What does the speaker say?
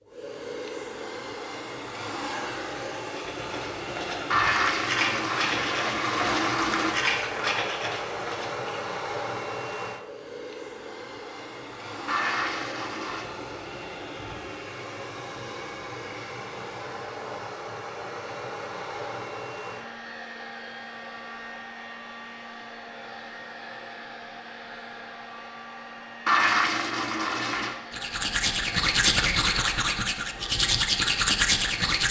(no speech)